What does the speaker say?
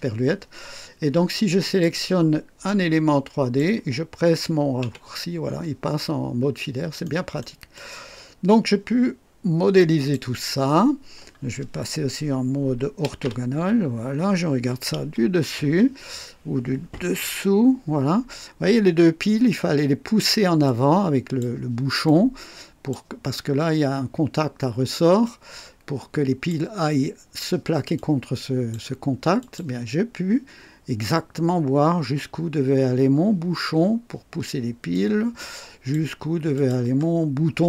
Perluette. Et donc si je sélectionne un élément 3D et je presse mon raccourci, voilà, il passe en mode filaire, c'est bien pratique. Donc j'ai pu modéliser tout ça. Je vais passer aussi en mode orthogonal. Voilà, je regarde ça du dessus ou du dessous. Voilà. Vous voyez les deux piles, il fallait les pousser en avant avec le bouchon parce que là il y a un contact à ressort. Pour que les piles aillent se plaquer contre ce contact, bien j'ai pu exactement voir jusqu'où devait aller mon bouchon pour pousser les piles, jusqu'où devait aller mon bouton